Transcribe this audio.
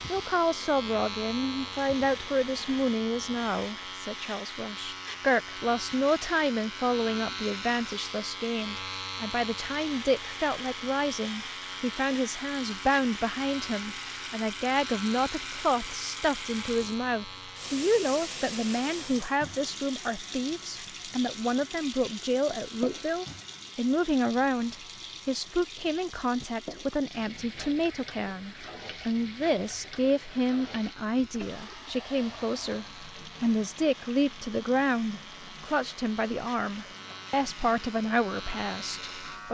"We'll call Sobrog in and find out where this Mooney is now," said Charles Rush. Kirk lost no time in following up the advantage thus gained, and by the time Dick felt like rising, he found his hands bound behind him, and a gag of knotted cloth stuffed into his mouth. "Do you know that the men who have this room are thieves, and that one of them broke jail at Rootville?" In moving around, his foot came in contact with an empty tomato can, and this gave him an idea. She came closer, and as Dick leaped to the ground, clutched him by the arm. The best part of an hour passed.